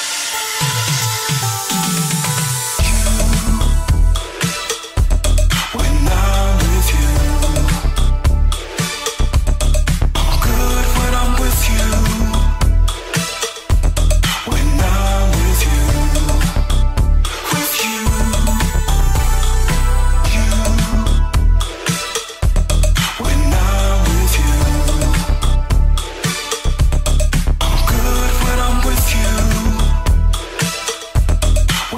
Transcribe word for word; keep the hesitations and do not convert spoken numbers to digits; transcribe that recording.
(no speech)